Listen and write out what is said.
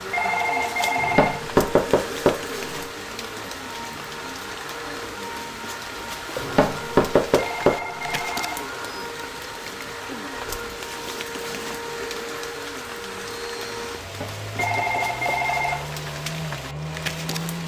(no speech)